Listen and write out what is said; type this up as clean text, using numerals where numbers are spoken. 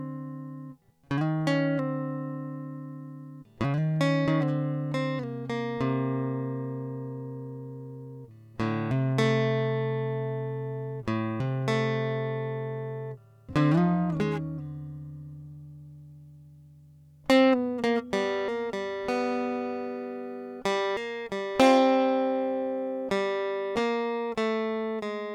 (no speech)